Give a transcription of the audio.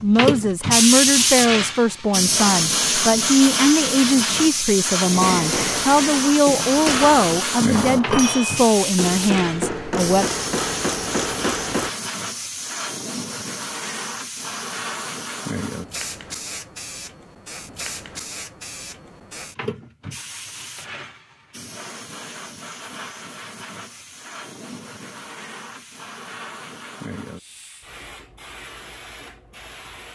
Moses had murdered Pharaoh's firstborn son, but he and the aged chief priests of Ammon held the weal or woe of the dead prince's soul in their hands, a weapon. There you go. There you go.